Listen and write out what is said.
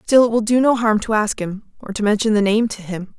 Still, it will do no harm to ask him, or to mention the name to him.